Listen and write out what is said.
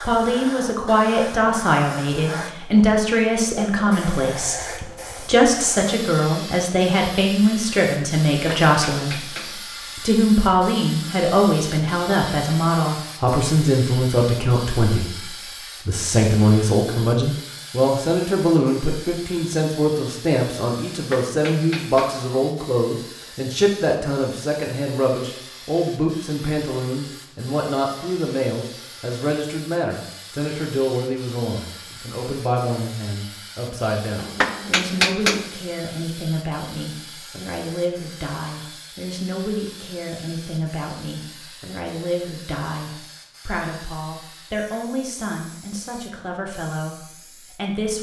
Colleen was a quiet, docile maiden, industrious and commonplace. Just such a girl as they had vainly striven to make of Jocelyn, to whom Pauline had always been held up as a model. Hopperson's influence ought to count 20. The sanctimonious old curmudgeon. Well, Senator Balloon put 15 cents worth of stamps on each of those 7 huge boxes of old clothes and shipped that ton of second-hand rubbish, old boots and pantaloons and whatnot through the mail as registered matter. Senator Dilworthy was on, an open Bible in his hand, upside down. There's nobody to care anything about me, whether I live or die. There's nobody to care anything about me, whether I live or die. Proud of Paul, their only son, and such a clever fellow. And this